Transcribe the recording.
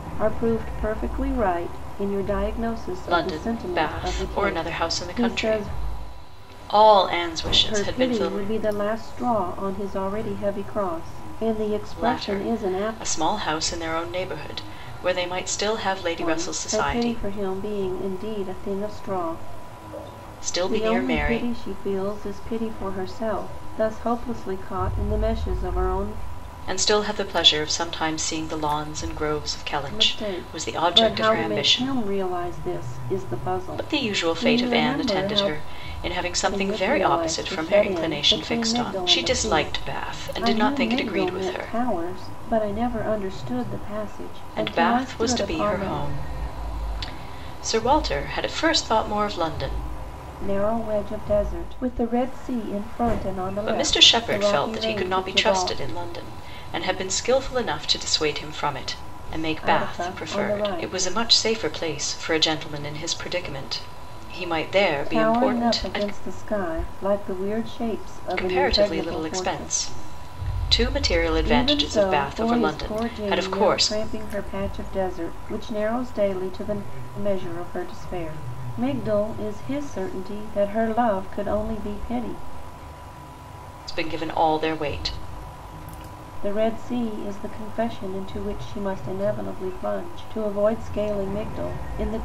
are proved perfectly right in your diagnosis London, of the sentiment Bath, of the case. Or another house in the country. Says, all Anne's wishes had been fulfilled. Her pity would be the last straw on his already heavy cross, and the expression is an apt. A small house in their own neighborhood, where they might still have Lady Russell's society. Her pity for him being indeed a thing of straw. Still be near Mary. The only pity she feels is pity for herself, thus hopelessly caught in the meshes of her own. And still have the pleasure of sometimes seeing the lawns and groves of Kellynch was the object of her ambition. But how to make him realize this is the puzzle. But the usual fate of Anne attended her, in having something very opposite from her inclination fixed on. She disliked Bath, and did not think it agreed with her. Towers, but I never understood the passage. And Bath was to be her home. Sir Walter had at first thought more of London. Narrow wedge of desert, with the Red Sea in front and on the left. But Mr. Shepherd felt that he could not be trusted in London, and had been skilful enough to dissuade him from it, and make Bath preferred. It was a much safer place for a gentleman in his predicament. He might there be important against the sky, like the weird shapes of comparatively little expense. Two material advantages of Bath over London had, of course, cramping her patch of desert, which narrows daily to the measure of her despair. Migdol is his certainty that her love could only be pity. It's been given all their weight. The Red Sea is the confession into which she must inevitably plunge, to avoid scaling Migdol in the